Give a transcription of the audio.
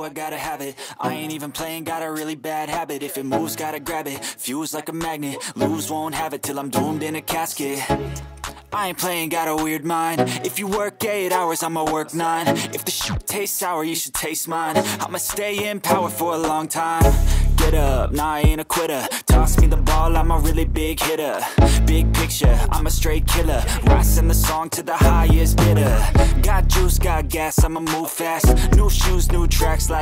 I gotta have it. I ain't even playing, got a really bad habit. If it moves, gotta grab it. Fuse like a magnet, lose, won't have it till I'm doomed in a casket. I ain't playing, got a weird mind. If you work 8 hours, I'ma work 9. If the shit tastes sour, you should taste mine. I'ma stay in power for a long time. Get up, nah, I ain't a quitter. Toss me the ball, I'm a really big hitter. Big picture, I'm a straight killer. Rising the song to the highest bidder. Got juice, got gas, I'ma move fast. New shoes, new tracks like